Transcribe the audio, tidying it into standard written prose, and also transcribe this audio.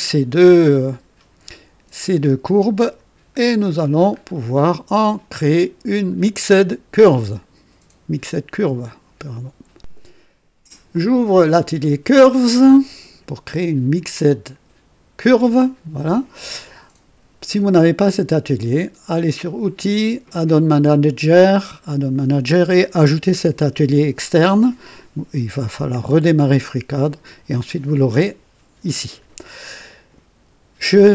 ces deux courbes et nous allons pouvoir en créer une mixed curve. J'ouvre l'atelier Curves pour créer une mixed curve. Voilà. Si vous n'avez pas cet atelier, allez sur Outils, Add-on Manager et ajoutez cet atelier externe. Il va falloir redémarrer FreeCAD et ensuite vous l'aurez ici.